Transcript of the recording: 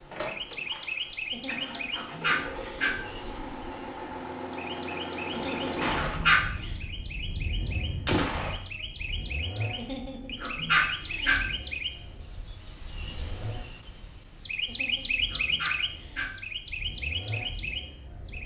(no speech)